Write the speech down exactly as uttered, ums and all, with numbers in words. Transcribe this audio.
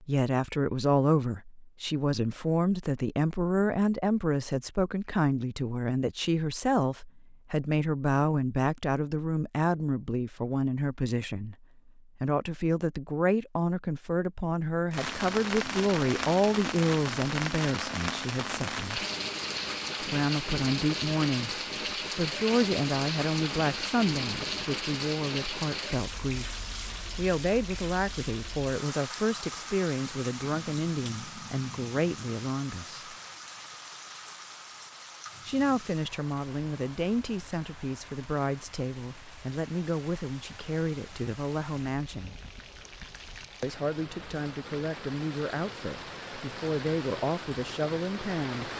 Yet after it was all over, she was informed that the Emperor and Empress had spoken kindly to her, and that she herself had made her bow and backed out of the room admirably for one in her position, and ought to feel that the great honour conferred upon her had covered with glory all the ills and embarrassments she had suffered. Grandma put on deep mourning, but Georgia and I had only black sunbonnets, which we wore with heartfelt grief. We obeyed with alacrity, for it was our first experience with a drunken Indian, and greatly alarmed us. She now finished her modelling with a dainty centerpiece for the bride's table, and let me go with her when she carried it to the Vallejo mansion. The boys hardly took time to collect a meager outfit before they were off with a shovel and pan